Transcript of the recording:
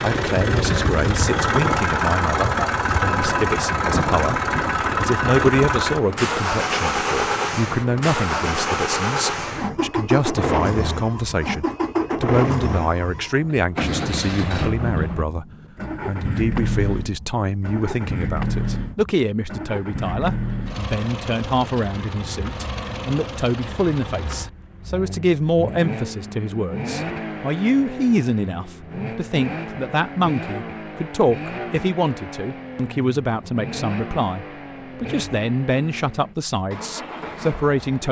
I declare Mrs. Gray sits winking at my mother, and Miss Ibbotson has a colour, as if nobody ever saw a good complexion before. You can know nothing of the Miss Ibbotsons which can justify this conversation. Dr. Rowland and I are extremely anxious to see you happily married, brother, and indeed we feel it is time you were thinking about it. Look here, Mr. Toby Tyler. Ben turned half around in his seat and looked Toby full in the face, so as to give more emphasis to his words. Are you heathen enough to think that monkey could talk if he wanted to? Monkey was about to make some reply, but just then Ben shut up the sides, separating